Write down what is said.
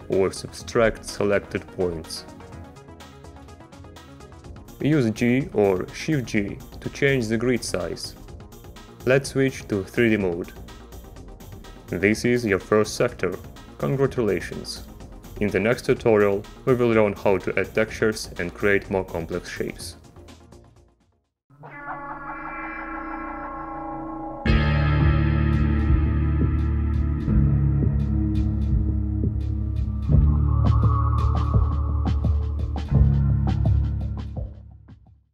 or subtract selected points. Use G or Shift G to change the grid size. Let's switch to 3D mode. This is your first sector. Congratulations! In the next tutorial, we will learn how to add textures and create more complex shapes.